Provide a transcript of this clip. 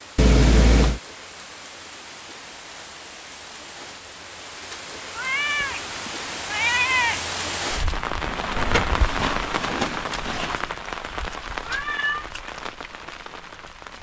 (no speech)